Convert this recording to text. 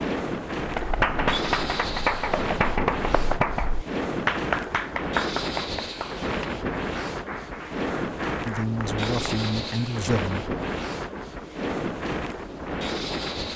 Everything was rough in Anglezone.